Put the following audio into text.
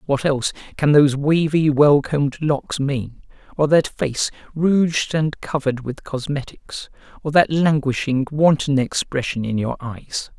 What else can those wavy, well-combed locks mean? Or that face, rouged and covered with cosmetics? Or that languishing, wanton expression in your eyes?